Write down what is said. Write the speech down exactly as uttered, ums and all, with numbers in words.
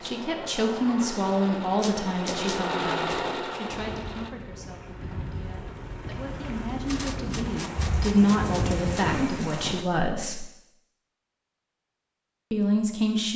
She kept choking and swallowing all the time that she felt bad. She tried to comfort herself with the idea that what he imagined her to be did not alter the fact of what she was. Feelings came